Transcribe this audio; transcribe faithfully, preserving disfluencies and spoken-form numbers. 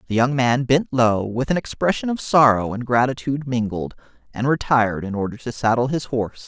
The young man bent low, with an expression of sorrow and gratitude mingled, and retired in order to saddle his horse.